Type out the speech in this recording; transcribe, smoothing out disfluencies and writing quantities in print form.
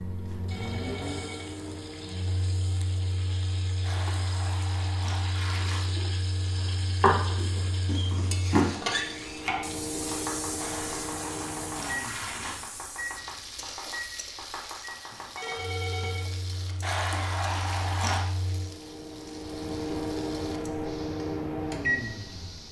(no speech)